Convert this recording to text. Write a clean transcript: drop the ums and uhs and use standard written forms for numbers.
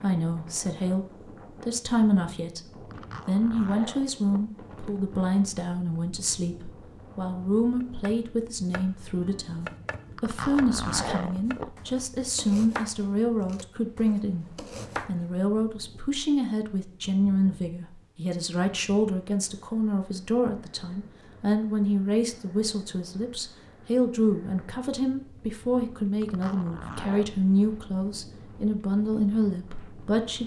"I know," said Hale. "There's time enough yet." Then he went to his room, pulled the blinds down and went to sleep, while rumour played with his name through the town. A furnace was coming in just as soon as the railroad could bring it in, and the railroad was pushing ahead with genuine vigour. He had his right shoulder against the corner of his door at the time, and when he raised the whistle to his lips, Hale drew and covered him before he could make another move, carried her new clothes in a bundle in her lap. But she